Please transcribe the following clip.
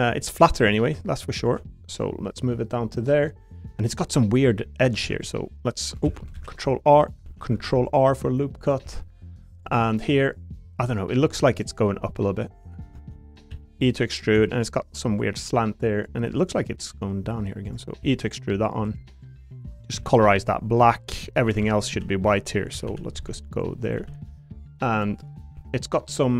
It's flatter anyway, that's for sure. So let's move it down to there. And it's got some weird edge here. So let's Control R for loop cut. And here, I don't know, it looks like it's going up a little bit. E to extrude, and it's got some weird slant there, and it looks like it's going down here again. So E to extrude that on. Just colorize that black. Everything else should be white here. So let's just go there. And it's got some